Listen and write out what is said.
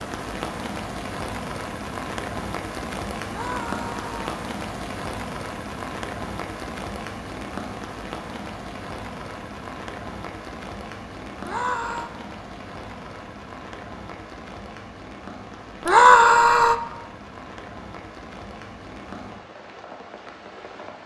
(no speech)